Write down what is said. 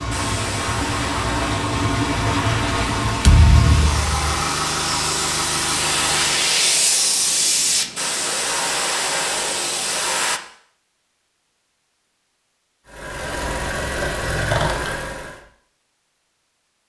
(no speech)